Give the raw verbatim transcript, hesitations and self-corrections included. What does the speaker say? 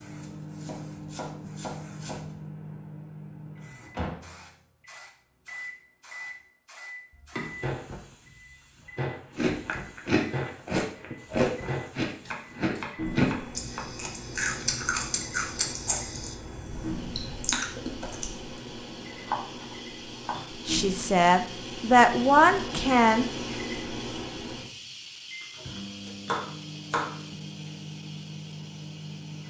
She said that one can